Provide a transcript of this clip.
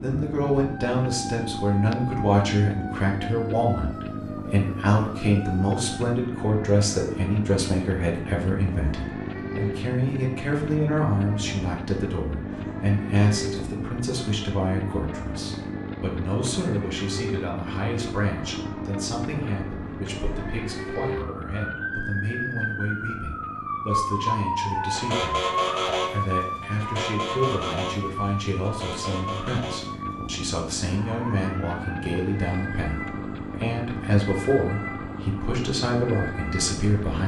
Then the girl went down the steps where none could watch her and cracked her walnut, and out came the most splendid court dress that any dressmaker had ever invented. And carrying it carefully in her arms, she knocked at the door and asked if the princess wished to buy a court dress. But no sooner was she seated on the highest branch than something happened which put the pigs quite out of her head. But the maiden went away weeping, lest the giant should have deceived her, and that after she had killed the lion she would find she had also slain the prince. She saw the same young man walking gaily down the path, and, as before, he pushed aside the rock and disappeared behind